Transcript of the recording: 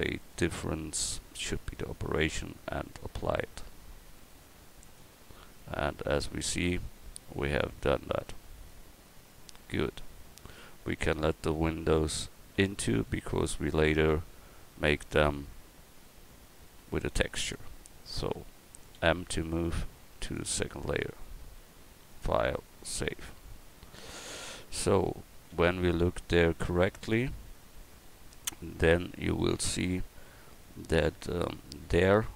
a difference should be the operation and apply it. And as we see, we have done that. Good. We can let the windows into because we later make them with a texture. So M to move to the second layer. File, save. So when we look there correctly, then you will see that there